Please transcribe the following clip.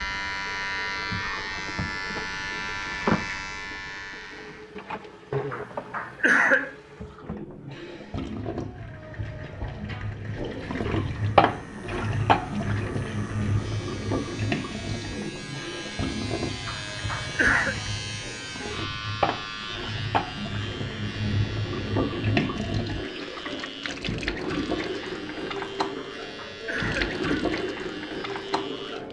(no speech)